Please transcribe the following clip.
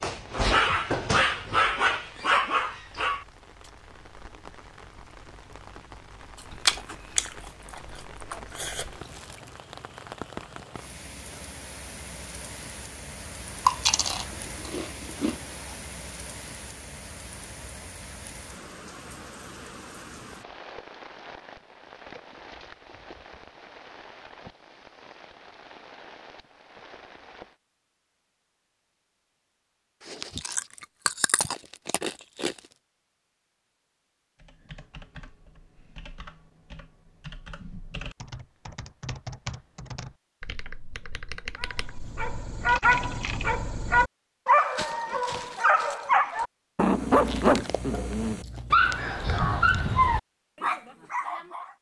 (no speech)